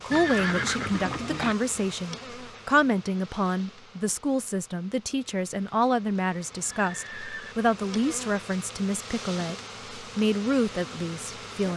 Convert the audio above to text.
cool way in which she conducted the conversation, commenting upon the school system, the teachers, and all other matters discussed, without the least reference to Miss Picolet, made Ruth, at least, feel